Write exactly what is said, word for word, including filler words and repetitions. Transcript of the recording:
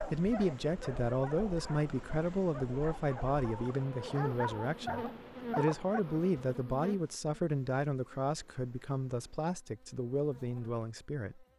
It may be objected that although this might be credible of the glorified body of even the human resurrection, it is hard to believe that the body which suffered and died on the cross could become thus plastic to the will of the indwelling Spirit.